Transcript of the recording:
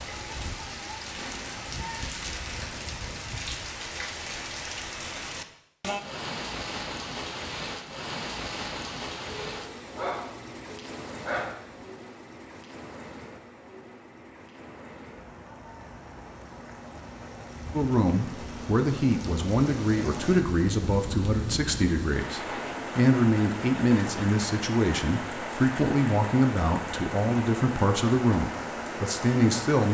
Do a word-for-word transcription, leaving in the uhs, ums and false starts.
A room where the heat was one degree or two degrees above two hundred sixty degrees, and remained eight minutes in this situation, frequently walking about to all the different parts of the room, but standing still